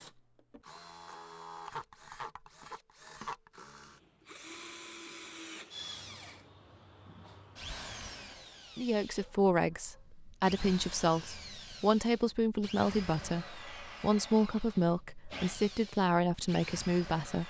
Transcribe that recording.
The yolks of 4 eggs. Add a pinch of salt, 1 tablespoonful of melted butter, 1 small cup of milk, and sifted flour enough to make a smooth batter.